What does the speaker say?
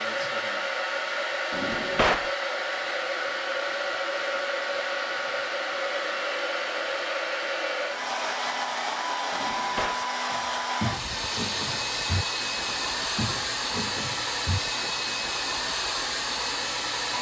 (no speech)